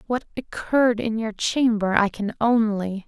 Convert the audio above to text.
What occurred in your chamber I can only